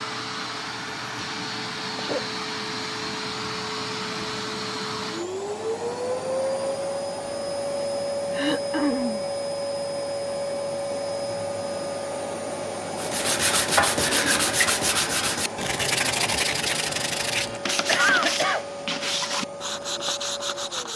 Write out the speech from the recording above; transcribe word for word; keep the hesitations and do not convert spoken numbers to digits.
(no speech)